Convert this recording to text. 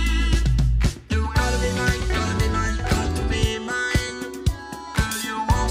(no speech)